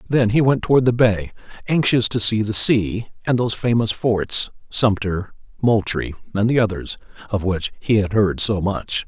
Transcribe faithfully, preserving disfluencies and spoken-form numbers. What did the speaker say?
Then he went toward the bay, anxious to see the sea and those famous forts, Sumter, Moultrie, and the others, of which he had heard so much.